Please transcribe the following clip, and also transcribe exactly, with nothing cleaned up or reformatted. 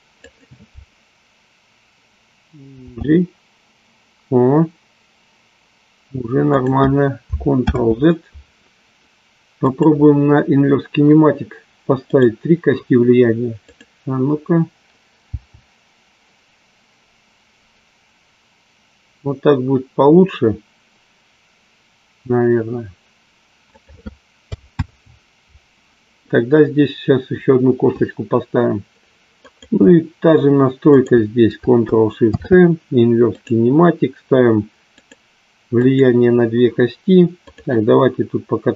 О, уже нормально. контрол зет. Попробуем на Inverse Kinematic поставить три кости влияния. А ну-ка. Вот так будет получше, наверное. Тогда здесь сейчас еще одну косточку поставим. Ну и та же настройка здесь. контрол шифт си, Inverse Kinematic. Ставим влияние на две кости. Так, давайте тут пока